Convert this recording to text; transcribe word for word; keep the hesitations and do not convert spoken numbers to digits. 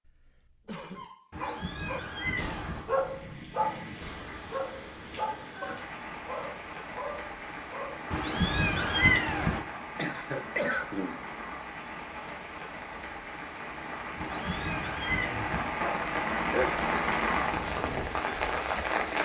(no speech)